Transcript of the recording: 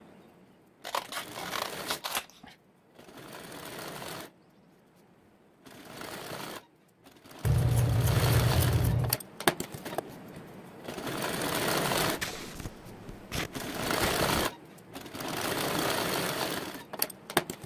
(no speech)